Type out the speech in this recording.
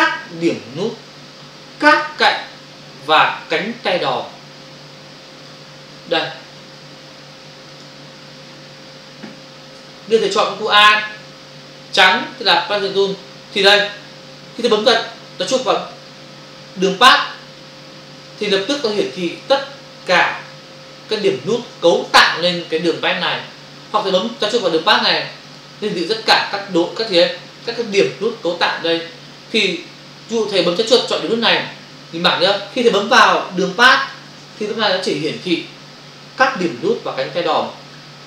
các điểm nút, các cạnh và cánh tay đòn. Đây. Bây giờ thầy chọn khu A trắng thì là Pattern Tool. Thì đây, khi thầy bấm vào, nó chốt vào đường path thì lập tức nó hiển thị tất cả cái điểm nút cấu tạo lên cái đường path này. Hoặc thầy bấm ta chốt vào đường path này hiển thị tất cả các cái điểm nút cấu tạo đây. Thì ví dụ thầy bấm ta chốt chọn điểm nút này thì bạn nhớ khi thầy bấm vào đường path thì lúc này nó chỉ hiển thị các điểm nút và cánh tay đòn.